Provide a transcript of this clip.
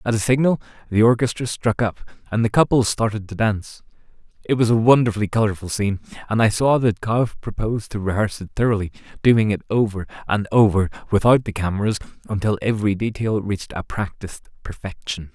At a signal, the orchestra struck up, and the couple started to dance. It was a wonderfully colourful scene, and I saw that Kav proposed to rehearse it thoroughly, doing it over and over without the cameras until every detail reached a practiced perfection.